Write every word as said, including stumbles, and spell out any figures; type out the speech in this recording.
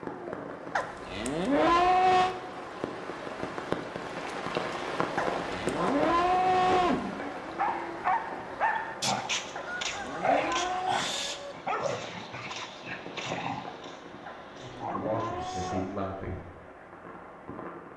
Keep laughing.